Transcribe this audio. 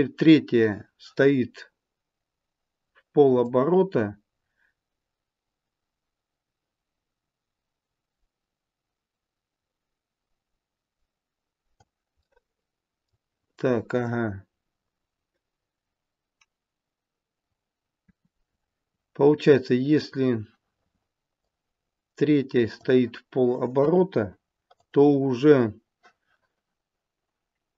Третья стоит в полоборота. Так, ага. Получается, если третья стоит в полоборота, то уже